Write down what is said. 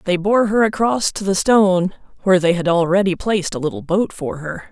They bore her across to the stone, where they had already placed a little boat for her.